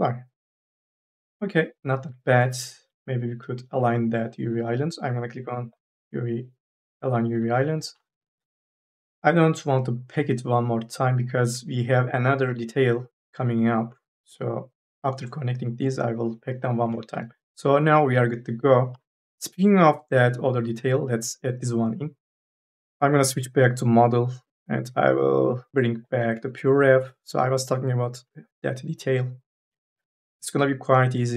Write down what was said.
Fuck. Okay, not that bad. Maybe we could align that UV islands. I'm gonna click on align UV islands. I don't want to pick it one more time because we have another detail coming up. So after connecting these, I will pick them one more time. So now we are good to go. Speaking of that other detail, let's add this one in. I'm gonna switch back to model and I will bring back the pure ref. So I was talking about that detail. It's gonna be quite easy.